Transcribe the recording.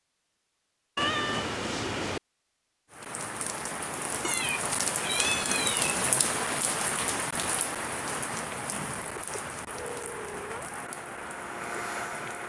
(no speech)